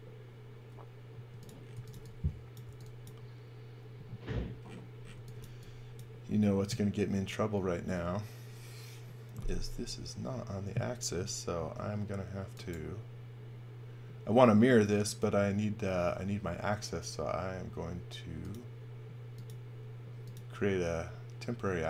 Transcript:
You know what's going to get me in trouble right now is this is not on the axis, so I'm going to have to, I want to mirror this, but I need my axis, so I am going to create a temporary